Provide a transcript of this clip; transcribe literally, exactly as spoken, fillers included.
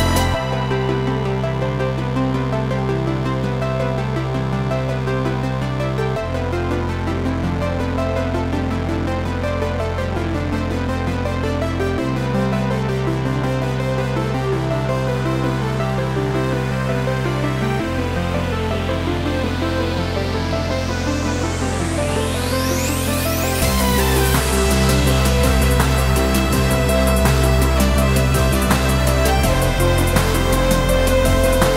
(no speech)